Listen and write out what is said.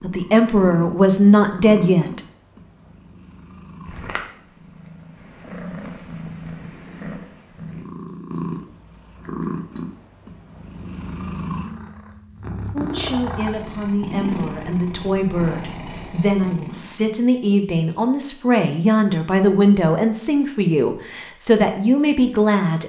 But the Emperor was not dead yet. Who shall in upon the Emperor and the toy bird? Then I will sit in the evening on the spray yonder by the window and sing for you, so that you may be glad